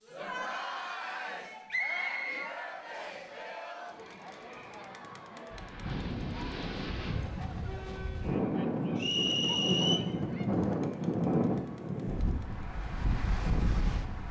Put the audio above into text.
(no speech)